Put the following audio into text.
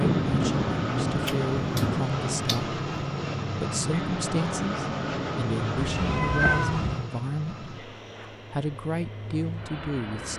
each used to feel from the start, but circumstances and enriching the horizon environment had a great deal to do with